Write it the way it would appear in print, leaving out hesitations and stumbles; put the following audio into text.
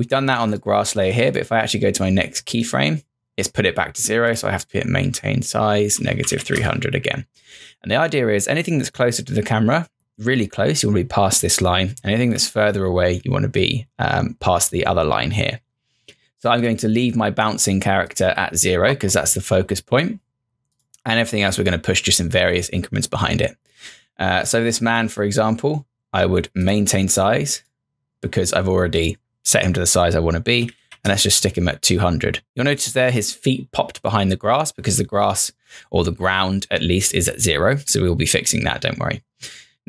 We've done that on the grass layer here, but if I actually go to my next keyframe, it's put it back to 0. So I have to hit maintain size, -300 again. And the idea is anything that's closer to the camera, really close, you want to be past this line. Anything that's further away, you want to be past the other line here. So I'm going to leave my bouncing character at 0 because that's the focus point. And everything else we're going to push just in various increments behind it. So this man, for example, I would maintain size because I've already set him to the size I want to be. And let's just stick him at 200. You'll notice there his feet popped behind the grass because the grass, or the ground at least, is at 0. So we'll be fixing that, don't worry.